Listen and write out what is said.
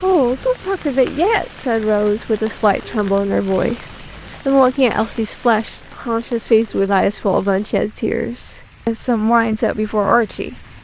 "Oh, don't talk of it yet," said Rose, with a slight tremble in her voice, and looking at Elsie's flushed, conscious face with eyes full of unshed tears. "Get some wine set before Archie."